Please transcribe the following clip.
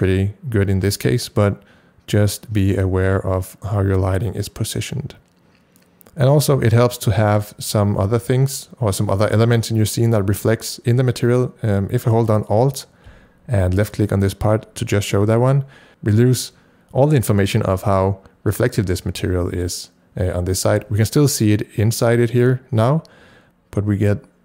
pretty good in this case, but just be aware of how your lighting is positioned. And also it helps to have some other things or some other elements in your scene that reflects in the material. If I hold down Alt and left click on this part to just show that one, we lose all the information of how reflective this material is on this side. We can still see it inside it here now, but we get